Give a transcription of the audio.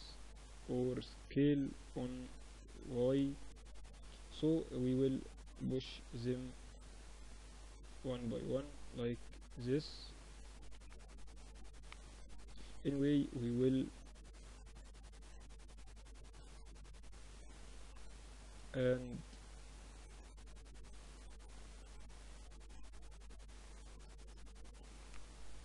or scale on y, so we will push them one by one like this. Anyway, we will and